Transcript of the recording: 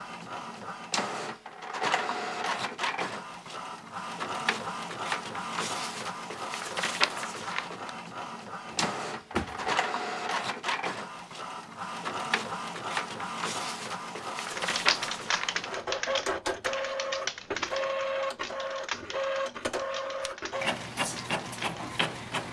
(no speech)